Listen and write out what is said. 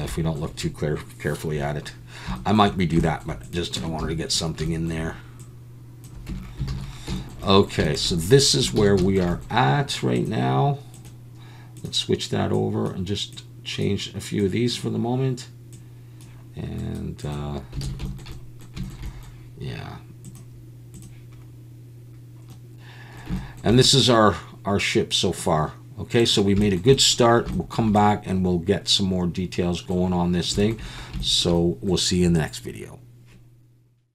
if we don't look too carefully at it. I might redo that, but just I wanted to get something in there. Okay, so this is where we are at right now. Let's switch that over and just change a few of these for the moment. And yeah. And this is our ship so far. Okay, so we made a good start. We'll come back and we'll get some more details going on this thing. So we'll see you in the next video.